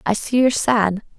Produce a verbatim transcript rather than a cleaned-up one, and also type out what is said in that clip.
I see you're sad.